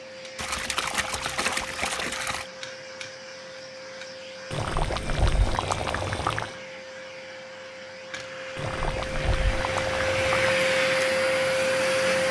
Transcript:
(no speech)